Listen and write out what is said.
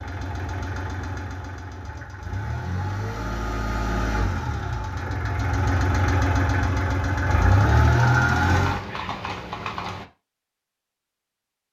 (no speech)